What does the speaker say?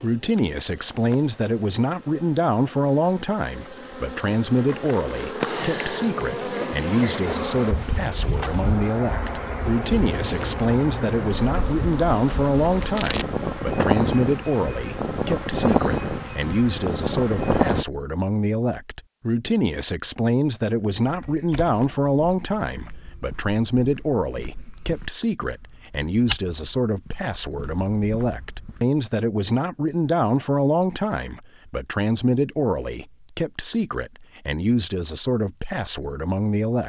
Rutinius explains that it was not written down for a long time, but transmitted orally, kept secret, and used as a sort of password among the elect. Rutinius explains that it was not written down for a long time, but transmitted orally, kept secret, and used as a sort of password among the elect. Rutinius explains that it was not written down for a long time, but transmitted orally, kept secret, and used as a sort of password among the elect. Explains that it was not written down for a long time, but transmitted orally, kept secret, and used as a sort of password among the elect.